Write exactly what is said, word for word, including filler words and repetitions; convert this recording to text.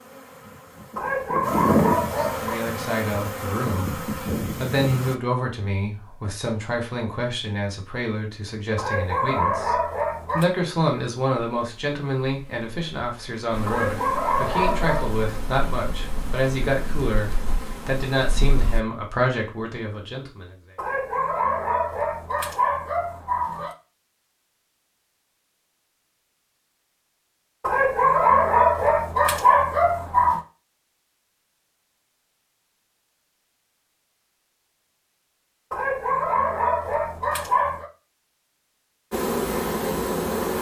on the other side of the room. But then he moved over to me with some trifling question as a prelude to suggesting an acquaintance. Conductor Slum is one of the most gentlemanly and efficient officers on the road, but he ain't trifled with, not much. But as he got cooler, that did not seem to him a project worthy of a gentleman.